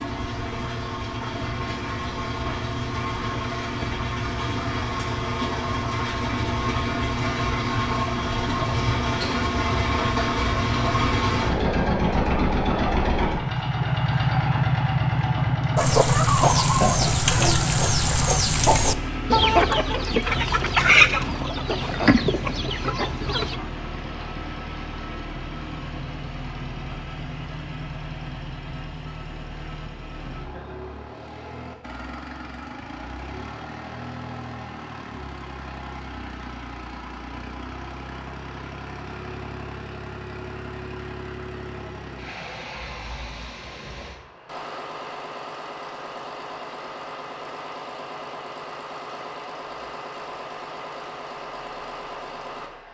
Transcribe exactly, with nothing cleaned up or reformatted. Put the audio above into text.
(no speech)